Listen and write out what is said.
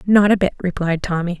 "Not a bit," replied Tommy.